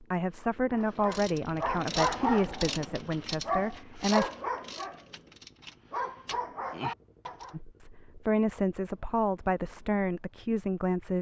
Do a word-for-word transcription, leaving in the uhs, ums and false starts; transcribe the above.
I have suffered enough already on account of that hideous business at Winchester, and I for innocence is appalled by the stern, accusing glances